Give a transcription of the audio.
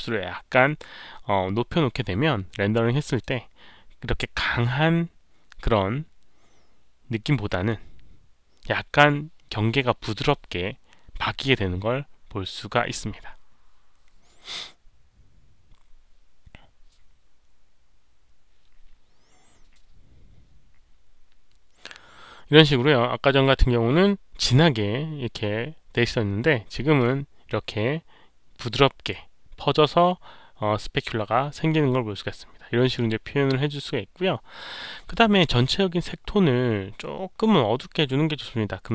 값으로 약간 높여놓게 되면 렌더링 했을 때 이렇게 강한 그런 느낌보다는 약간 경계가 부드럽게 바뀌게 되는 걸 볼 수가 있습니다. 이런 식으로요. 아까 전 같은 경우는 진하게 이렇게 돼 있었는데 지금은 이렇게 부드럽게 퍼져서 스페큘라가 생기는 걸 볼 수가 있습니다. 이런 식으로 이제 표현을 해줄 수가 있고요. 그 다음에 전체적인 색톤을 조금은 어둡게 해주는 게 좋습니다.